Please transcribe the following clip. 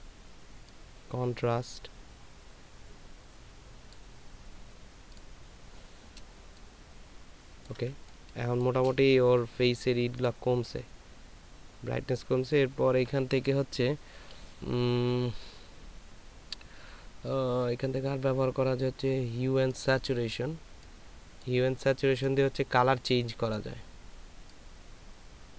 contrast, ওকে এখন মোটামুটি ওর ফেসের ইটগুলো কমছে, ব্রাইটনেস কমছে। এরপর এখান থেকে হচ্ছে এখান থেকে আর ব্যবহার করা যায় হচ্ছে Hugh and saturation. Hugh and saturation দিয়ে হচ্ছে কালার চেঞ্জ করা যায়।